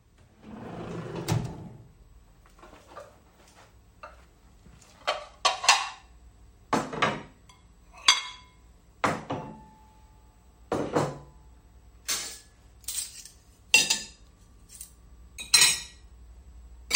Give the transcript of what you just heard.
(no speech)